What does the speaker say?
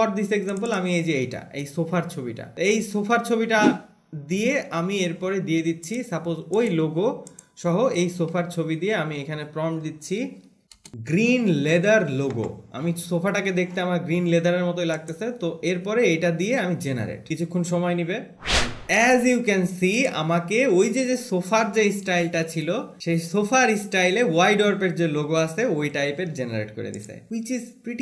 For this example আমি এই যে এই সোফার ছবিটা দিয়ে আমি এরপরে দিয়ে দিচ্ছি সাপোজ ওই লোগো সহ এই সোফার ছবি দিয়ে আমি এখানে প্রম্পট দিচ্ছি গ্রিন লেদার লোগো। আমি সোফাটাকে দেখতে আমার গ্রিন লেদারের মতোই লাগতেছে, তো এরপরে এটা দিয়ে আমি জেনারেট, কিছুক্ষণ সময় নিবে। অ্যাজ ইউ ক্যান সি আমাকে ওই যে সোফার যে স্টাইলটা ছিল সেই সোফার স্টাইলে ওয়াইড ওয়ার্পের যে লোগো আছে ওই টাইপের জেনারেট করে দিছে, হুইচ ইজ প্রিটি